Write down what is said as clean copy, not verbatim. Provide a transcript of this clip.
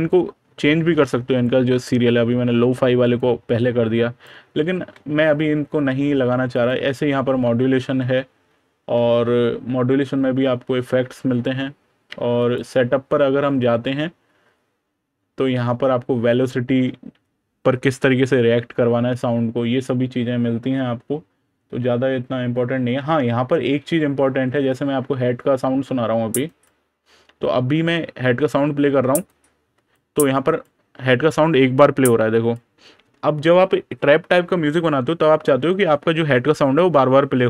इनको चेंज भी कर सकते हो, इनका जो सीरियल है। अभी मैंने लो-फाई वाले को पहले कर दिया, लेकिन मैं अभी इनको नहीं लगाना चाह रहा। ऐसे यहाँ पर मॉड्यूलेशन है और मॉड्यूलेशन में भी आपको इफ़ेक्ट्स मिलते हैं। और सेटअप पर अगर हम जाते हैं तो यहाँ पर आपको वेलोसिटी पर किस तरीके से रिएक्ट करवाना है साउंड को, ये सभी चीज़ें मिलती हैं आपको, तो ज़्यादा इतना इम्पोर्टेंट नहीं है। हाँ, यहाँ पर एक चीज़ इम्पोर्टेंट है, जैसे मैं आपको हेड का साउंड सुना रहा हूँ अभी, तो अभी मैं हेड का साउंड प्ले कर रहा हूँ तो यहाँ पर हेड का साउंड एक बार प्ले हो रहा है, देखो। अब जब आप ट्रैप टाइप का म्यूज़िक बनाते हो तो आप चाहते हो कि आपका जो हेड का साउंड है वो बार बार प्ले